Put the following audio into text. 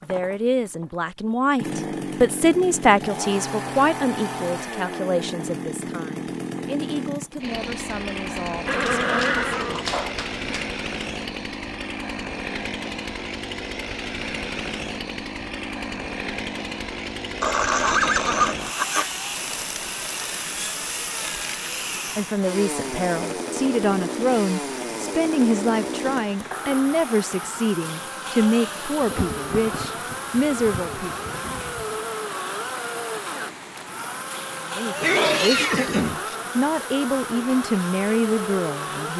There it is in black and white. But Sydney's faculties were quite unequal to calculations of this kind, and the Eagles could never summon resolve to discover. And from the recent peril, seated on a throne, spending his life trying and never succeeding to make poor people rich, miserable people. Not able even to marry the girl.